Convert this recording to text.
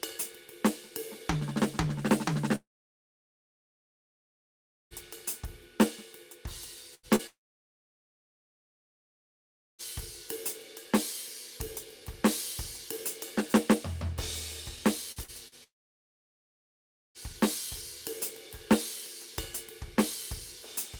(no speech)